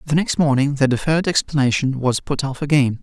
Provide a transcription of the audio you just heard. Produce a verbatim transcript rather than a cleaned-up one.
The next morning, the deferred explanation was put off again.